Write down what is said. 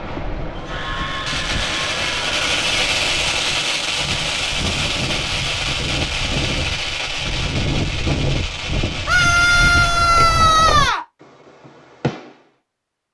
(no speech)